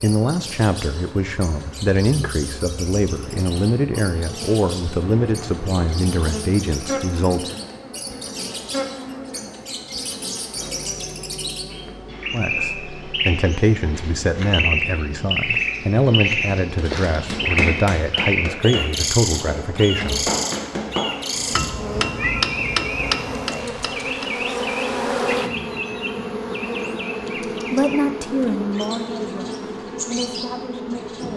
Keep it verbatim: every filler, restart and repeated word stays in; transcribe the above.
In the last chapter, it was shown that an increase of the labor in a limited area or with a limited supply of indirect agents results flex and temptations beset men on every side. An element added to the dress or to the diet heightens greatly the total gratification. Let not tyranny mar your work and establish